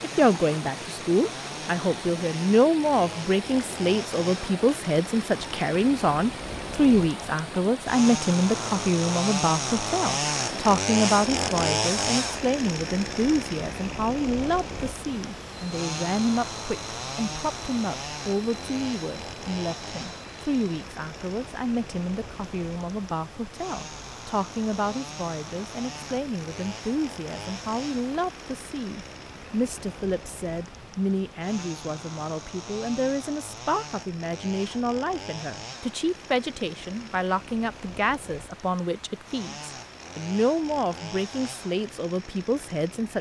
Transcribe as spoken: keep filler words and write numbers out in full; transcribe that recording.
If you're going back to school, I hope you'll hear no more of breaking slates over people's heads and such carryings-on. Three weeks afterwards, I met him in the coffee room of a Bath hotel, talking about his voyages and explaining with enthusiasm how he loved the sea, and they ran him up quick and propped him up over to leeward and left him. Three weeks afterwards, I met him in the coffee room of a Bath hotel, talking about his voyages and explaining with enthusiasm how he loved the sea. Mister Phillips said Minnie Andrews was a model pupil and there isn't a spark of imagination or life in her. To cheat vegetation by locking up the gases upon which it feeds. And no more of breaking slates over people's heads and such